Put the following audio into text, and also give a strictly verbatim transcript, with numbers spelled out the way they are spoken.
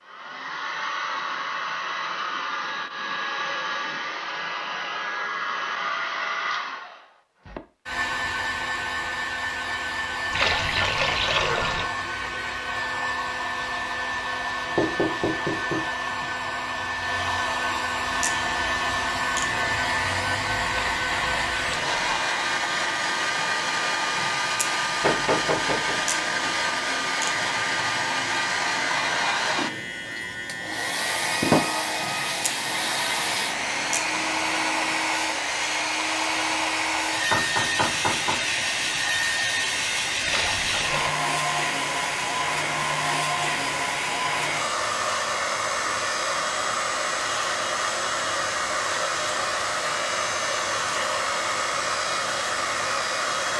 (no speech)